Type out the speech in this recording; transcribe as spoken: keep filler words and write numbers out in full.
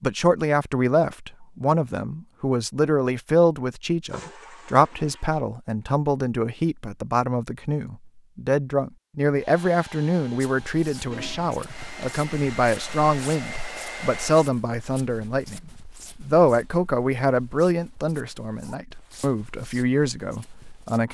But shortly after we left, one of them, who was literally filled with chicha, dropped his paddle and tumbled into a heap at the bottom of the canoe, dead drunk. Nearly every afternoon we were treated to a shower, accompanied by a strong wind, but seldom by thunder and lightning. Though at Coca we had a brilliant thunderstorm at night, moved a few years ago, on a